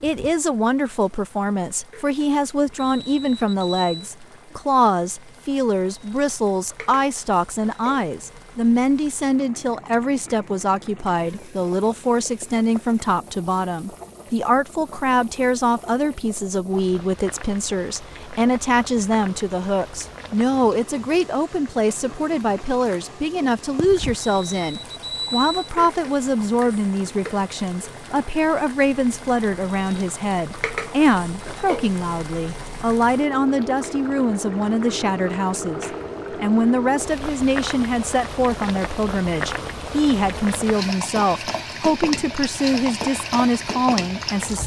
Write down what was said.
It is a wonderful performance, for he has withdrawn even from the legs, claws, feelers, bristles, eye stalks, and eyes. The men descended till every step was occupied, the little force extending from top to bottom. The artful crab tears off other pieces of weed with its pincers and attaches them to the hooks. No, it's a great open place supported by pillars, big enough to lose yourselves in. While the prophet was absorbed in these reflections, a pair of ravens fluttered around his head, and, croaking loudly, alighted on the dusty ruins of one of the shattered houses. And when the rest of his nation had set forth on their pilgrimage, he had concealed himself, hoping to pursue his dishonest calling and sustain